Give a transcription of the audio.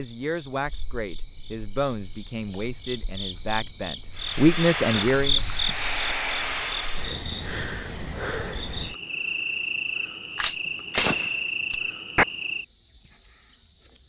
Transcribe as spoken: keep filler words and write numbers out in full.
His years waxed great, his bones became wasted, and his back bent. Weakness and weariness.